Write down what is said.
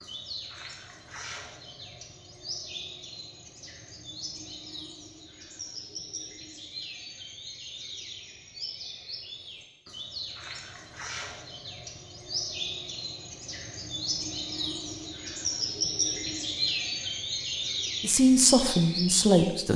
The scene softens and slopes